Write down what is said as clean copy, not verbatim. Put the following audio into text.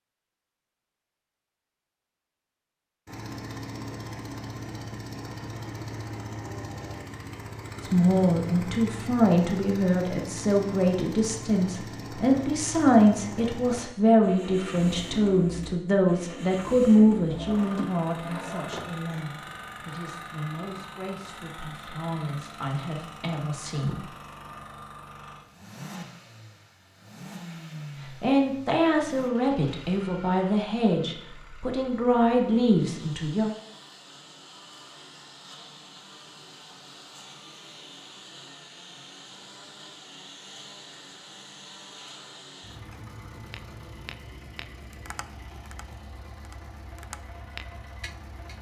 Small and too fine to be heard at so great a distance, and besides it was very different tones to those that could move a human heart in such a length. It is the most graceful performance I have ever seen. And there's a rabbit over by the hedge, putting dried leaves into your...